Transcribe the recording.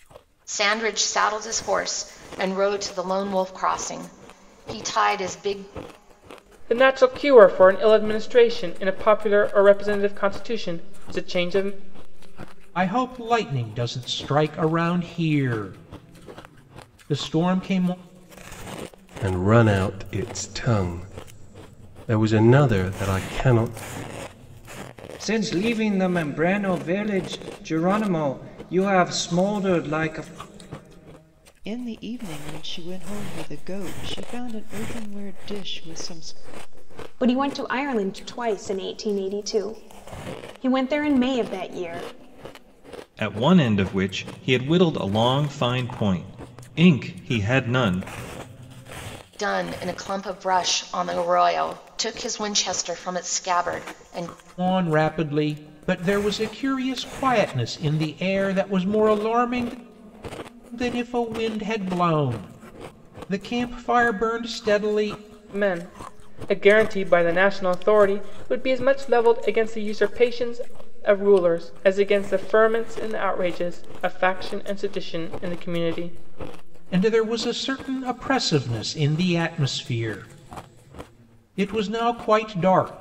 Sandridge saddled his horse and rode to the Lone Wolf Crossing. He tied his big... The natural cure for an ill administration in a popular or representative constitution is a change of... I hope lightning doesn't strike around here. The storm came... and run out its tongue. There was another that I cannot... Since leaving the Membrano village, Geronimo, you have smoldered like a... In the evening, when she went home with the goat, she found an earthenware dish with some... But he went to Ireland twice in 1882. He went there in May of that year. At one end of which he had whittled a long, fine point. Ink he had none. Dunn, in a clump of brush on the arroyo, took his Winchester from its scabbard and... on rapidly, but there was a curious quietness in the air that was more alarming than if a wind had blown. The campfire burned steadily. Men, a guarantee by the national authority, would be as much leveled against the usurpations of rulers as against the ferments and outrages of faction and sedition in the community. And there was a certain oppressiveness in the atmosphere. It was now quite dark.